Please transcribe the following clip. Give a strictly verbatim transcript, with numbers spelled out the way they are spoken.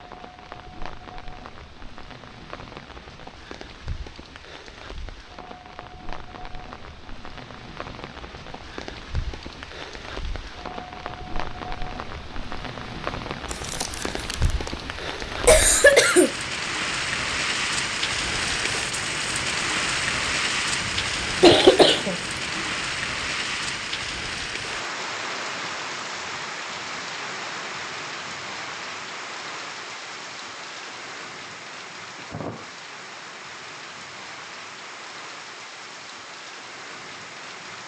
(no speech)